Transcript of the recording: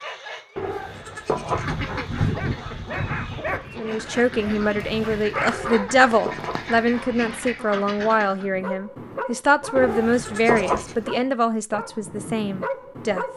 When he was choking, he muttered angrily, "Ugh, the devil!" Levin could not sleep for a long while, hearing him. His thoughts were of the most various, but the end of all his thoughts was the same: death.